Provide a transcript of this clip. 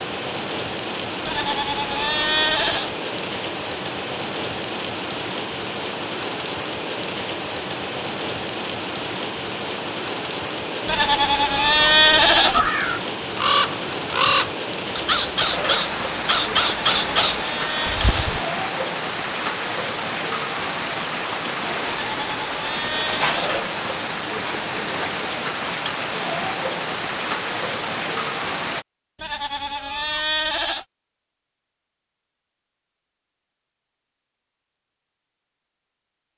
(no speech)